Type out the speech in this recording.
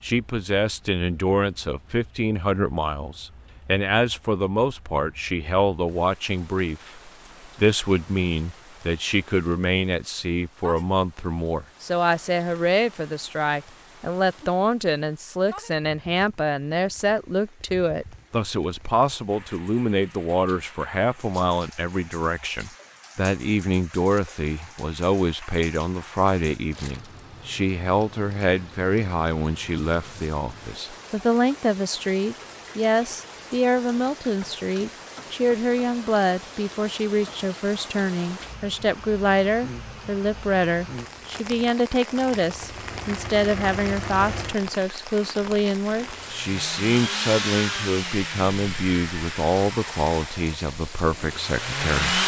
She possessed an endurance of 1,500 miles, and as for the most part she held a watching brief, this would mean that she could remain at sea for a month or more. So I say hooray for the strike, and let Thornton and Slickson and Hampa and their set look to it. Thus it was possible to illuminate the waters for half a mile in every direction. That evening Dorothy was always paid on the Friday evening. She held her head very high when she left the office. But the length of a street, yes, the air of a Milton street, cheered her young blood before she reached her first turning. Her step grew lighter, her lip redder. She began to take notice. Instead of having her thoughts turn so exclusively inward, she seemed suddenly to have become imbued with all the qualities of the perfect secretary.